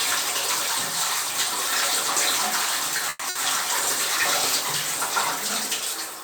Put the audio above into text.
(no speech)